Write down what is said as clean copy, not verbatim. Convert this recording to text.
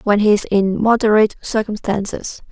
when he's in moderate circumstances.